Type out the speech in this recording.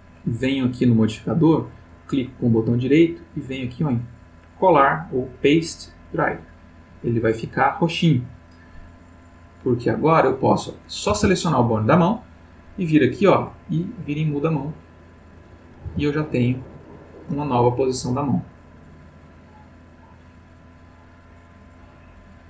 venho aqui no modificador, clico com o botão direito e venho aqui em colar ou paste drive. Ele vai ficar roxinho. Porque agora eu posso só selecionar o bone da mão e vir aqui e vir em muda mão. E eu já tenho uma nova posição da mão.